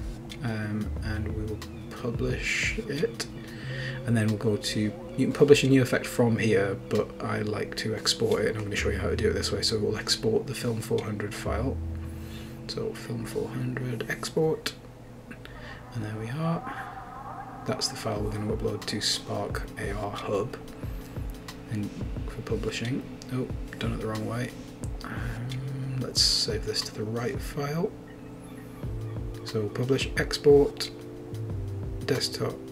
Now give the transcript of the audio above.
and we will publish it, and then we'll go to, you can publish a new effect from here, but I like to export it, and I'm going to show you how to do it this way. So we'll export the Film 400 file. So Film 400 export, and there we are. That's the file we're going to upload to Spark AR Hub and for publishing. Oh, done it the wrong way. Let's save this to the right file. So publish, export, desktop,